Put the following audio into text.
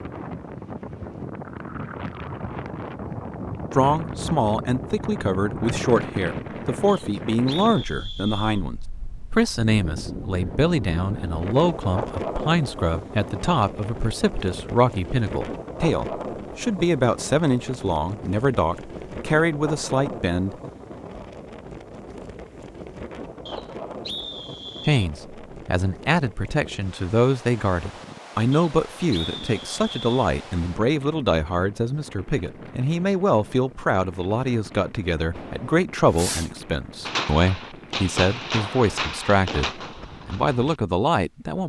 Strong, small, and thickly covered with short hair, the forefeet being larger than the hind ones. Chris and Amos lay belly down in a low clump of pine scrub at the top of a precipitous rocky pinnacle. Tail should be about 7 inches long, never docked, carried with a slight bend. Chains as an added protection to those they guarded. I know but few that take such a delight in the brave little diehards as Mr. Piggott, and he may well feel proud of the lot he has got together at great trouble and expense. "Way," he said, his voice abstracted, "and by the look of the light, that won't